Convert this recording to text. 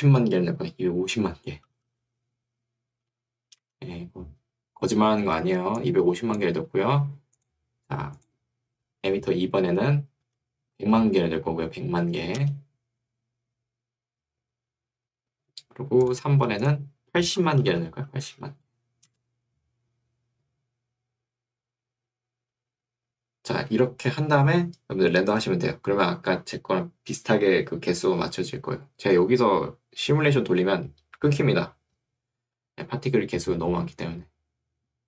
10만 개를 낼 거야. 250만 개. 네, 거짓말하는 거 아니에요. 250만 개를 넣고요. 자, 에미터 2번에는 100만 개를 넣을 거고요. 100만 개. 그리고 3번에는 80만 개를 넣을 거예요. 80만. 자, 이렇게 한 다음에 여러분들 렌더 하시면 돼요. 그러면 아까 제 거랑 비슷하게 그 개수가 맞춰질 거예요. 제가 여기서 시뮬레이션 돌리면 끊깁니다. 파티클 개수가 너무 많기 때문에.